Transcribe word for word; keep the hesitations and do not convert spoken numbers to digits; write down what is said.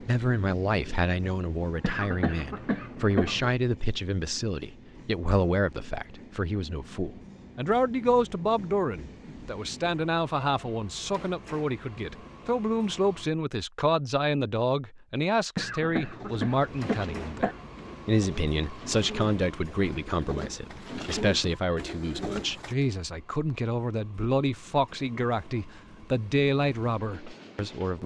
Never in my life had I known a more retiring man, for he was shy to the pitch of imbecility, yet well aware of the fact, for he was no fool. And round he goes to Bob Doran, that was standing out for half a one, sucking up for what he could get. Phil Bloom slopes in with his cod's eye on the dog, and he asks Terry, was Martin Cunningham there? In his opinion, such conduct would greatly compromise him, especially if I were to lose much. Jesus, I couldn't get over that bloody foxy Garacti, the daylight robber. Or of